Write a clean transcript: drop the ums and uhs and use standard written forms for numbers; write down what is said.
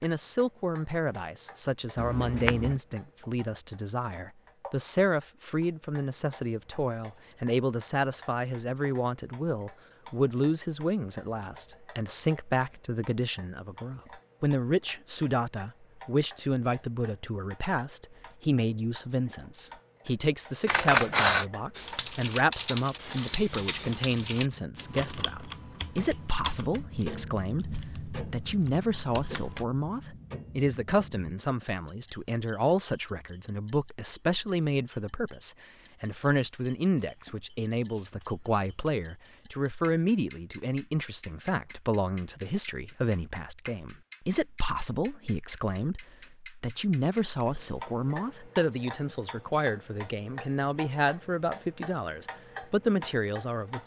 In a silkworm paradise, such as our mundane instincts lead us to desire, the seraph, freed from the necessity of toil, and able to satisfy his every want at will, would lose his wings at last, and sink back to the condition of a grub. When the rich Sudatta wished to invite the Buddha to a repast, he made use of incense. He takes the 6 tablets out of the box, and wraps them up in the paper which contained the incense guessed about. "Is it possible," he exclaimed, "that you never saw a silkworm moth?" It is the custom in some families to enter all such records in a book especially made for the purpose, and furnished with an index which enables the Kokwai player to refer immediately to any interesting fact belonging to the history of any past game. "Is it possible," he exclaimed, "that you never saw a silkworm moth?" A set of the utensils required for the game can now be had for about $50, but the materials are of the